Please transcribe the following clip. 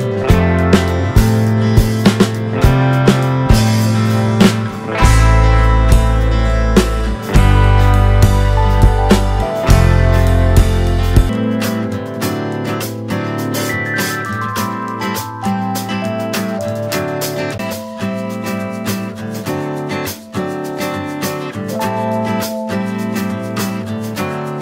(no speech)